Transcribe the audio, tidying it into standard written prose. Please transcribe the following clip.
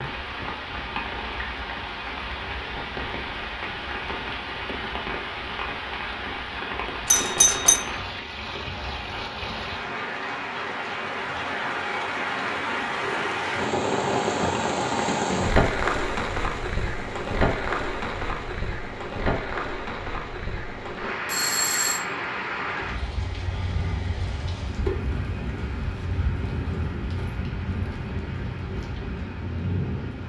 (no speech)